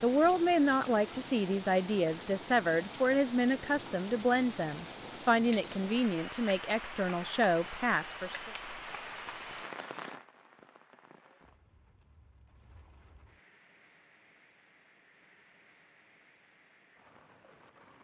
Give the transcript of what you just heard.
The world may not like to see these ideas dissevered, for it has been accustomed to blend them, finding it convenient to make external show pass for spirit.